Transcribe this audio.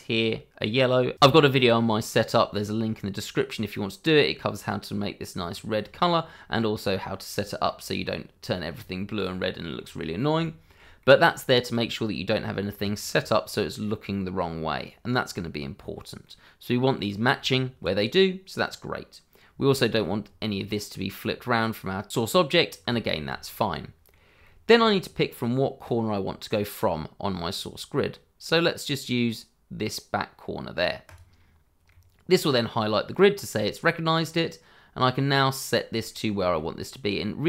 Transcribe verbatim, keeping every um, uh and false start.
here are yellow. I've got a video on my setup. There's a link in the description if you want to do it. It covers how to make this nice red color and also how to set it up so you don't turn everything blue and red and it looks really annoying. But that's there to make sure that you don't have anything set up so it's looking the wrong way, and that's going to be important. So we want these matching where they do, so that's great. We also don't want any of this to be flipped around from our source object, and again, that's fine. Then I need to pick from what corner I want to go from on my source grid. So let's just use this back corner there. This will then highlight the grid to say it's recognized it, and I can now set this to where I want this to be. And